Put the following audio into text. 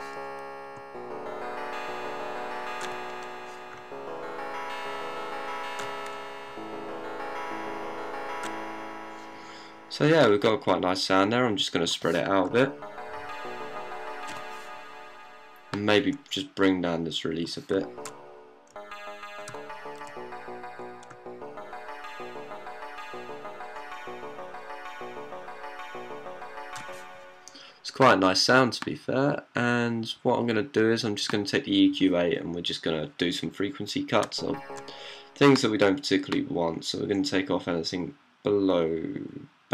So yeah, we've got quite a nice sound there. I'm just going to spread it out a bit. And maybe just bring down this release a bit. It's quite a nice sound, to be fair. And what I'm going to do is I'm just going to take the EQ8 and we're just going to do some frequency cuts of things that we don't particularly want. So we're going to take off anything below